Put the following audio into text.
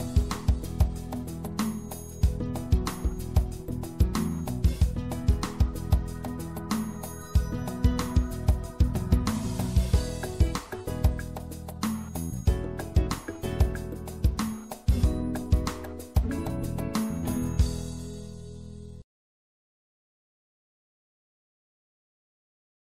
(no speech)